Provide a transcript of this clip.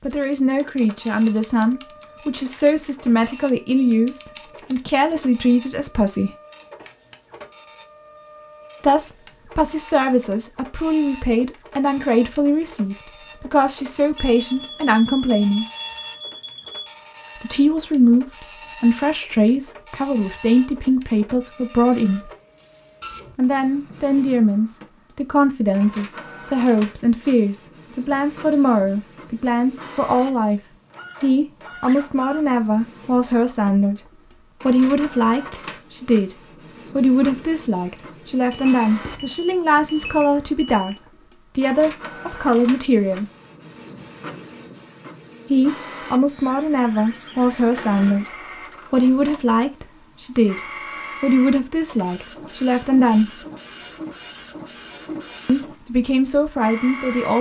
But there is no creature under the sun which is so systematically ill used and carelessly treated as pussy. Thus pussy's services are poorly repaid and ungratefully received, because she is so patient and uncomplaining. The tea was removed, and fresh trays covered with dainty pink papers were brought in. And then the endearments, the confidences, the hopes and fears, the plans for the morrow, the plans for all life. He, almost more than ever, was her standard. What he would have liked, she did. What he would have disliked, she left undone. The shilling license collar to be dark, the other of colored material. He, almost more than ever, was her standard. What he would have liked, she did. What he would have disliked, she left undone. They became so frightened that they all